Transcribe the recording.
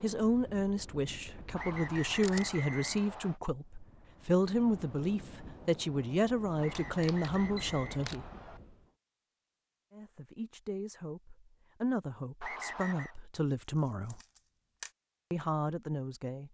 His own earnest wish, coupled with the assurance he had received from Quilp, filled him with the belief that she would yet arrive to claim the humble shelter he. Death of each day's hope, another hope sprung up to live tomorrow. Hard at the nosegay,